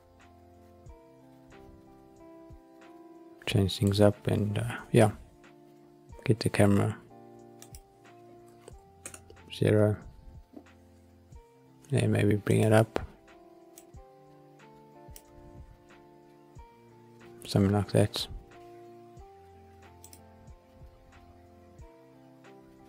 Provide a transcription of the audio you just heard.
change things up and yeah, get the camera 0 and maybe bring it up, something like that.